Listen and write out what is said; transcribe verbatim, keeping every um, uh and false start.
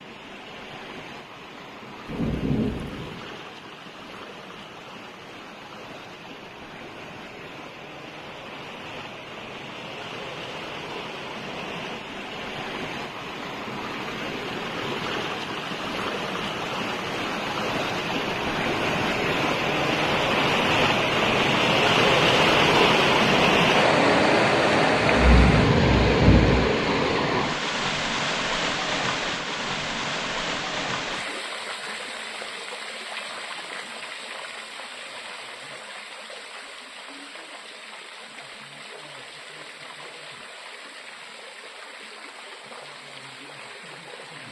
(no speech)